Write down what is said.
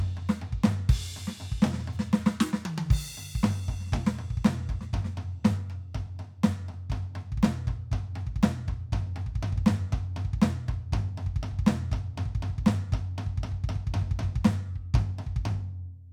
(no speech)